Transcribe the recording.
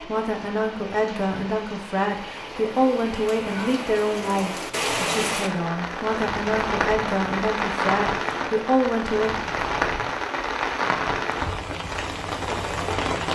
Mother and Uncle Edgar and Uncle Fred, they all went away and lived their own lives. And she stayed on. Mother and Uncle Edgar and Uncle Fred, they all went away.